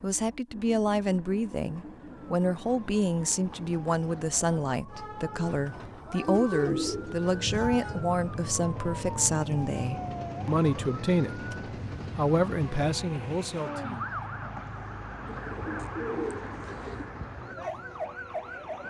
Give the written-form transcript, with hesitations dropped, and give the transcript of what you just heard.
I was happy to be alive and breathing, when her whole being seemed to be one with the sunlight, the color, the odors, the luxuriant warmth of some perfect southern day. Money to obtain it. However, in passing a wholesale tea,